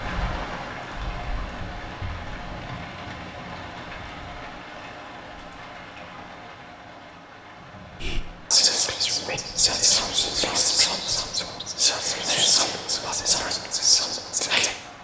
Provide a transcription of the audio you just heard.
(no speech)